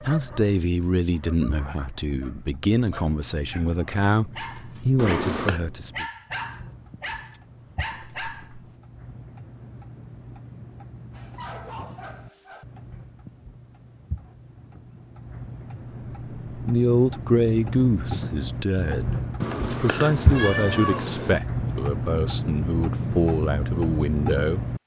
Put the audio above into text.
As Davy really didn't know how to begin a conversation with a cow, he waited for her to speak. The old grey goose is dead. It's precisely what I should expect of a person who would fall out of a window.